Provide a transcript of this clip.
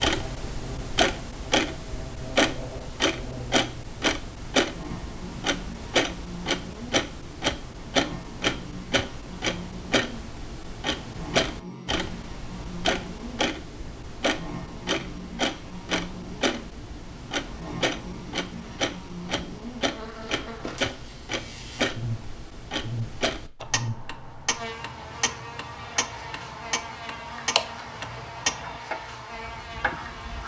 (no speech)